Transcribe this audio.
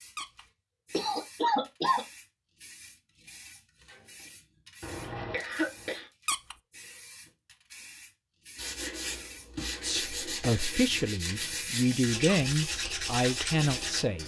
Officially, you do then, I cannot say.